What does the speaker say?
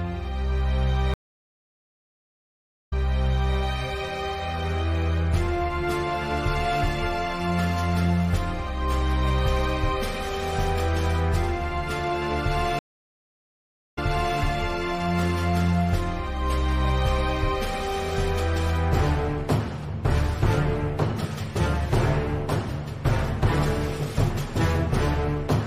(no speech)